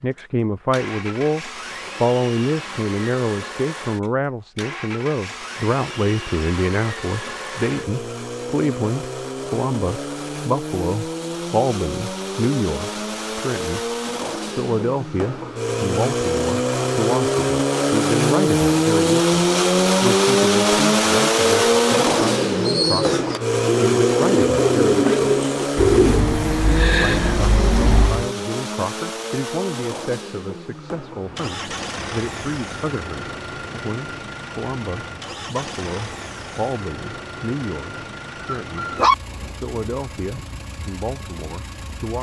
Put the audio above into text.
Next came a fight with a wolf. Following this came a narrow escape from a rattlesnake in the road. The route lay through Indianapolis, Dayton, Cleveland, Columbus, Buffalo, Albany, New York, Trenton, Philadelphia, and Baltimore to Washington. We've been right about Jerry Wilson, which you can repeat right about the We've been right about Jerry Wilson. It is one of the effects of a successful hunt that it breeds other hunts. Flint, Columbus, Buffalo, Albany, New York, Trenton, Philadelphia, and Baltimore to